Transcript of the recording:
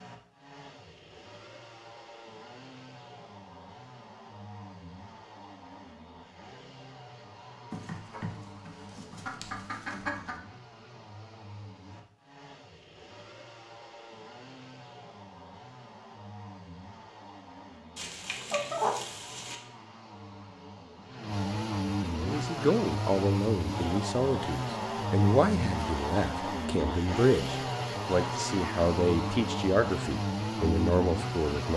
Going all alone in these solitudes, and why had he left Camden Bridge? I'd like to see how they teach geography in the normal school with